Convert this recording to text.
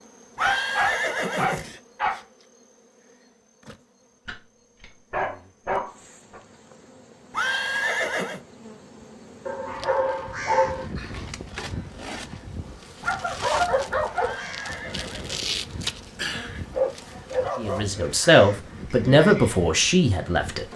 Risen himself, but never before she had left it.